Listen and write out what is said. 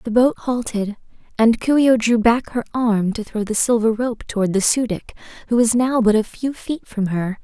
The boat halted, and Kuyo drew back her arm to throw the silver rope toward the Sudic, who was now but a few feet from her.